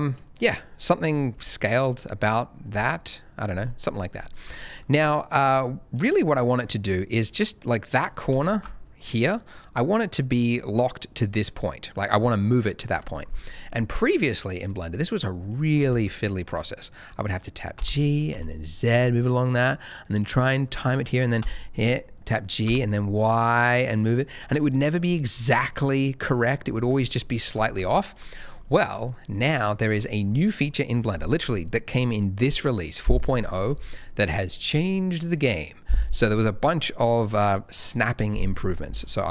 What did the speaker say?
yeah, something scaled about that. I don't know, something like that. Now, really what I want it to do is just like that corner here, I want it to be locked to this point. Like I want to move it to that point. And previously in Blender, this was a really fiddly process. I would have to tap G and then Z, move along that, and then try and time it here, and then hit, tap G and then Y and move it. And it would never be exactly correct. It would always just be slightly off. Well, now there is a new feature in Blender, literally, that came in this release, 4.0, that has changed the game. So there was a bunch of snapping improvements. So